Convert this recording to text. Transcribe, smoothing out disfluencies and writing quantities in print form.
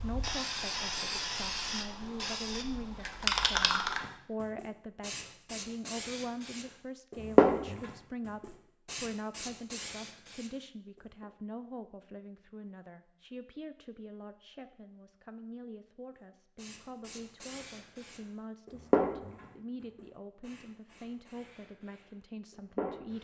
No prospect of the distrust in my view but a lingering questioning, or at the best by being overwhelmed in the first gale which should spring up, for in our present exhausted condition we could have no hope of living through another. She appeared to be a large ship, and was coming nearly athwart us, being probably 12 or 15 miles distant, immediately opened, in the faint hope that it might contain something to eat